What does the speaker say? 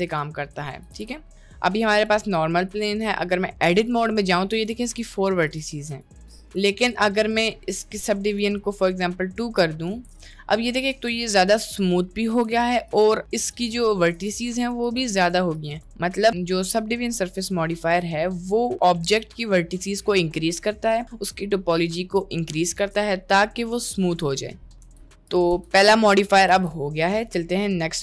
से काम करता है। ठीक है, अभी हमारे पास नॉर्मल प्लेन है। अगर मैं एडिट मोड में जाऊँ तो ये देखिए इसकी 4 वर्टिसेस हैं, लेकिन अगर मैं इसकी सब डिवीजन को फॉर एग्जांपल 2 कर दूं, अब ये देखिए एक तो ये ज़्यादा स्मूथ भी हो गया है और इसकी जो वर्टिसेस हैं वो भी ज़्यादा हो गई हैं। मतलब जो सब डिवीजन सरफेस मॉडिफायर है वो ऑब्जेक्ट की वर्टिसेस को इंक्रीज करता है, उसकी टोपोलॉजी को इंक्रीज करता है ताकि वो स्मूथ हो जाए। तो पहला मॉडिफायर अब हो गया है। चलते हैं नेक्स्ट